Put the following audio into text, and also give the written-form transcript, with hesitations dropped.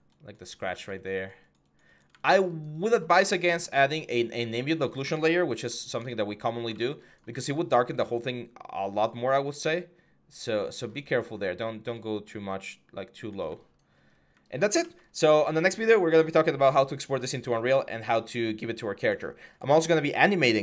like the scratch right there. I would advise against adding an ambient occlusion layer, which is something that we commonly do, because it would darken the whole thing a lot more, I would say. So be careful there. Don't go too much, like too low. And that's it. So on the next video, we're going to be talking about how to export this into Unreal and how to give it to our character. I'm also going to be animating